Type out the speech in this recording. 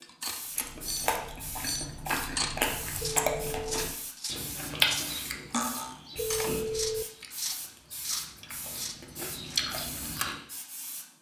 (no speech)